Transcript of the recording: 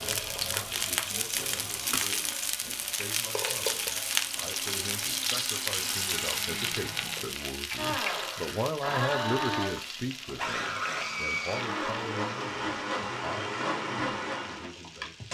But while I have liberty of speech with you, and all the power of